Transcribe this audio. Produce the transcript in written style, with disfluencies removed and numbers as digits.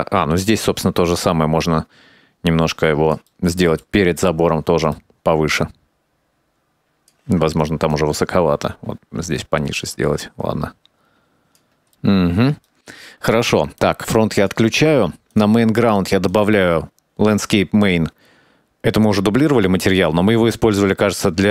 Ну здесь, собственно, то же самое. Можно немножко его сделать перед забором тоже повыше. Возможно, там уже высоковато. Вот здесь пониже сделать. Ладно. Угу. Хорошо. Так, фронт я отключаю. На main ground я добавляю landscape main. Это мы уже дублировали материал, но мы его использовали, кажется, для